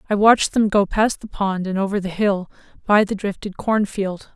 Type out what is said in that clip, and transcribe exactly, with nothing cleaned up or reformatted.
I watched them go past the pond and over the hill, by the drifted cornfield.